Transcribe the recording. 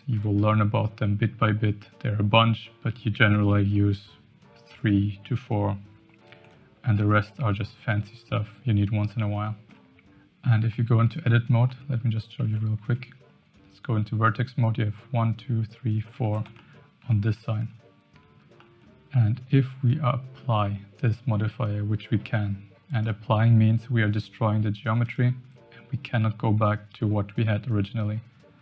You will learn about them bit by bit. There are a bunch, but you generally use 3 to 4, and the rest are just fancy stuff you need once in a while. And if you go into edit mode, let me just show you real quick. Let's go into vertex mode. You have 1, 2, 3, 4 on this side. And if we apply this modifier, which we can, and applying means we are destroying the geometry, and we cannot go back to what we had originally.